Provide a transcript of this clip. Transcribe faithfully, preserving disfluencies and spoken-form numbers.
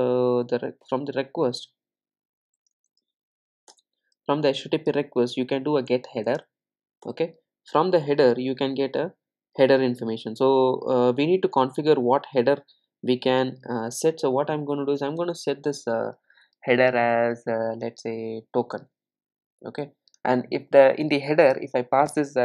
uh, the from the request, from the H T T P request, you can do a get header. Okay, from the header you can get a header information. So uh, we need to configure what header we can uh, set. So what I'm going to do is I'm going to set this uh, header as uh, let's say token. Okay, and if the in the header, if I pass this uh,